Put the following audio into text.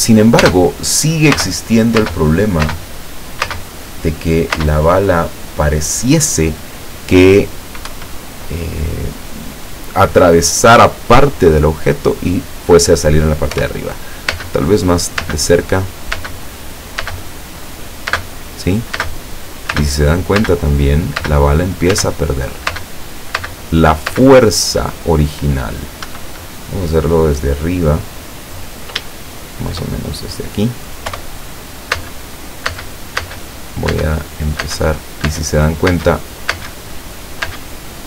Sin embargo, sigue existiendo el problema de que la bala pareciese que atravesara parte del objeto y fuese a salir en la parte de arriba. Tal vez más de cerca. ¿Sí? Y si se dan cuenta también, la bala empieza a perder la fuerza original. Vamos a hacerlo desde arriba, más o menos desde aquí. Voy a empezar, y si se dan cuenta,